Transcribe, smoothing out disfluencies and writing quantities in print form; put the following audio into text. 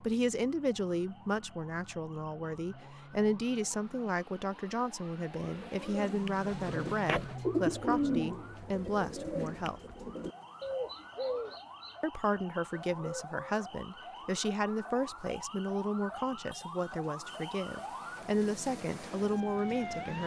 but he is individually much more natural than Allworthy, and indeed is something like what Dr. Johnson would have been if he had been rather better bred, less crotchety, and blessed with more health. Her pardoned her forgiveness of her husband, though she had in the first place been a little more conscious of what there was to forgive, and in the second a little more romantic in her